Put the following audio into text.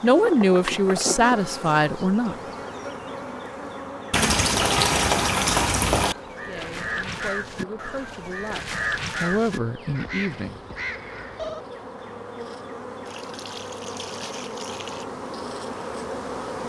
No one knew if she was satisfied or not. However, in the evening,